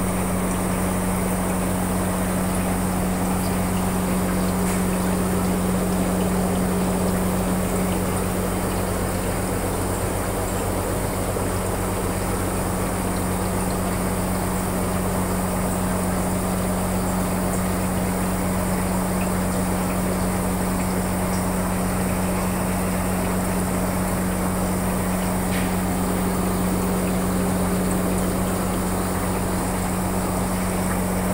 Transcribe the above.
(no speech)